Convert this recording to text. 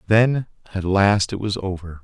Then, at last, it was over.